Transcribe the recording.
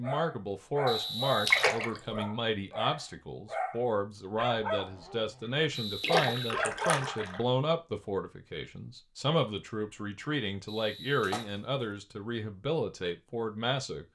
remarkable forest march, overcoming mighty obstacles, Forbes arrived at his destination to find that the French had blown up the fortifications, some of the troops retreating to Lake Erie and others to rehabilitate Fort Massac,